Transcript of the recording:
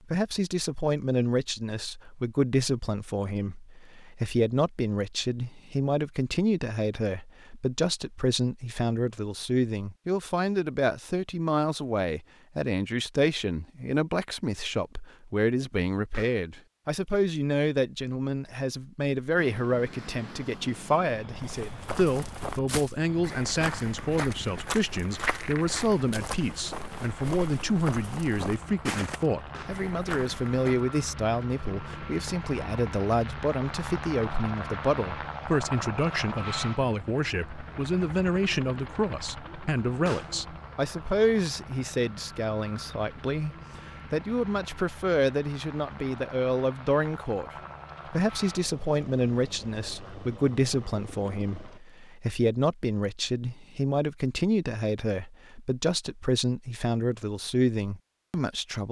Perhaps his disappointment and wretchedness were good discipline for him. If he had not been wretched, he might have continued to hate her, but just at present he found her a little soothing. "You'll find it about 30 miles away, at Andrew Station, in a blacksmith shop, where it is being repaired." "I suppose you know that gentleman has made a very heroic attempt to get you fired," he said. Still, though both Angles and Saxons called themselves Christians, they were seldom at peace, and for more than 200 years they frequently fought. Every mother is familiar with this style nipple. We have simply added the large bottom to fit the opening of the bottle. First introduction of a symbolic worship was in the veneration of the cross and of relics. "I suppose," he said, scowling slightly, "that you would much prefer that he should not be the Earl of Dorincourt." Perhaps his disappointment and wretchedness were good discipline for him. If he had not been wretched, he might have continued to hate her, but just at present he found her a little soothing. "Much trouble